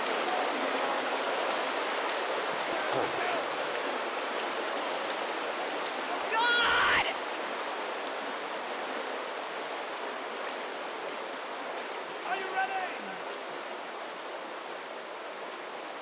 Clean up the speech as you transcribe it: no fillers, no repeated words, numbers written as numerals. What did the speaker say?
(no speech)